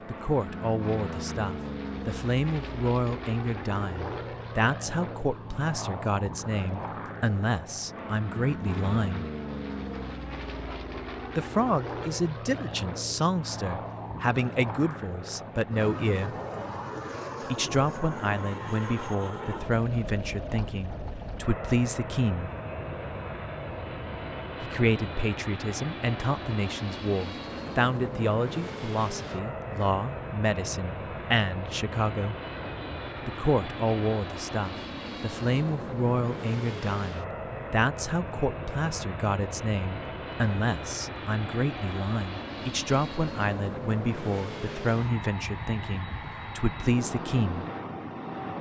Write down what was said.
The court all wore the stuff, the flame of royal anger dying. That's how court plaster got its name, unless I'm greatly lying. The frog is a diligent songster, having a good voice but no ear. Each dropped one eyelid when before the throne he ventured, thinking 'twould please the king. He created patriotism and taught the nation's war, founded theology, philosophy, law, medicine, and Chicago. The court all wore the stuff, the flame of royal anger dying. That's how court plaster got its name, unless I'm greatly lying. Each dropped one eyelid when before the throne he ventured, thinking 'twould please the king.